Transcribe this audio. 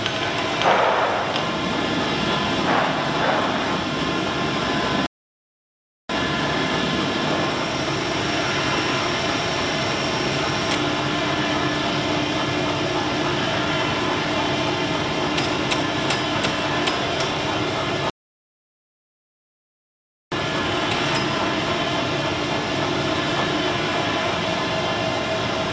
(no speech)